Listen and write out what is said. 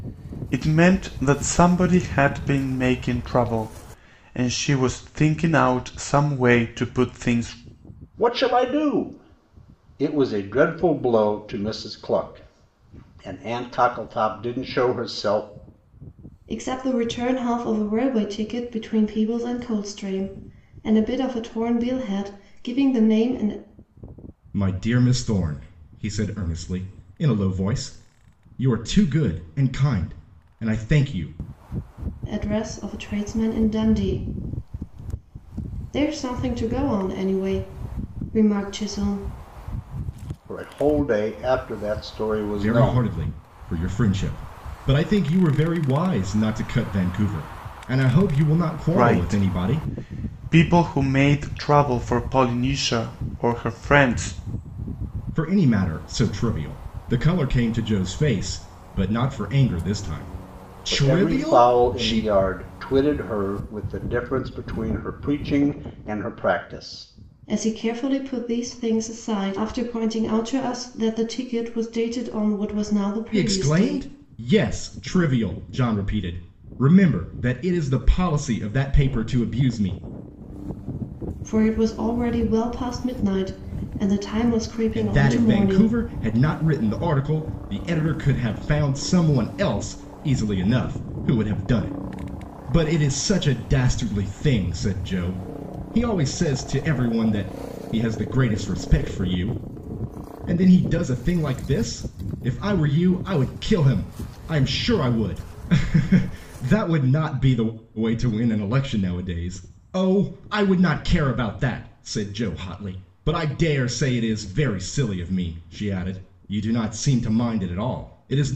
It meant that somebody had been making trouble, and she was thinking out some way to put things. What shall I do? It was a dreadful blow to Mrs. Cluck, and Aunt Cockletop didn't show herself except the return half of a railway ticket between Peebles and Coldstream, and a bit of a torn billhead giving the name and... My dear Miss Thorne, he said earnestly, in a low voice, you are too good and kind, and I thank you. Address of a tradesman in Dundee. There's something to go on, anyway, remarked Chisholm. For a whole day after that story was known. Very heartily for your friendship. But I think you were very wise not to cut Vancouver, and I hope you will not quarrel with anybody. People who made trouble for Polynesia or her friends. For any matter so trivial. The color came to Joe's face, but not for anger this time. Every fowl in the yard twitted her with the difference between her preaching and her practice. As he carefully put these things aside after pointing out to us that the ticket was dated on what was now the previous day. He exclaimed. Yes, trivial, John repeated. Remember that it is the policy of that paper to abuse me. For it was already well past midnight, and the time was creeping on to morning. That if Vancouver had not written the article, the editor could have found someone else easily enough who would have done it. But it is such a dastardly thing, said Joe. He always says to everyone that he has the greatest respect for you. And then he does a thing like this? If I were you, I would kill him. I'm sure I would. That would not be the way to win an election nowadays. Oh, I would not care about that, said Joe hotly. But I dare say it is very silly of me, she added. You do not seem to mind it at all. It is